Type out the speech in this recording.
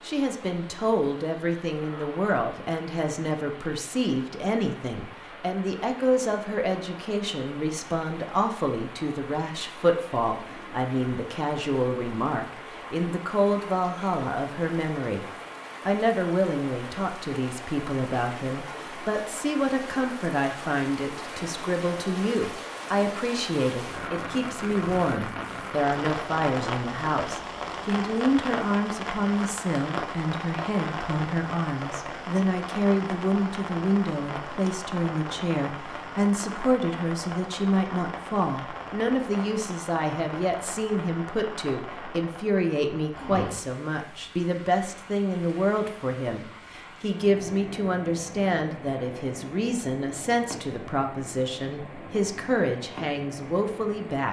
She has been told everything in the world and has never perceived anything, and the echoes of her education respond awfully to the rash footfall, the casual remark, in the cold Valhalla of her memory. I never willingly talk to these people about him, but see what a comfort I find it to scribble to you. I appreciate it. It keeps me warm. There are no fires in the house. He had leaned her arms upon the sill and her head upon her arms. Then I carried the woman to the window and placed her in the chair and supported her so that she might not fall. None of the uses I have yet seen him put to infuriate me quite so much. Be the best thing in the world for him. He gives me to understand that if his reason assents to the proposition, his courage hangs woefully back.